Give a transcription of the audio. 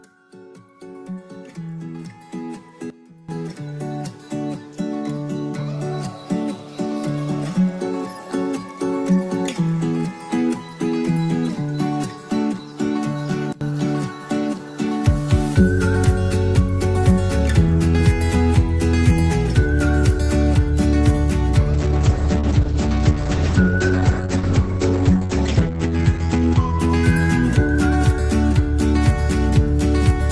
(no speech)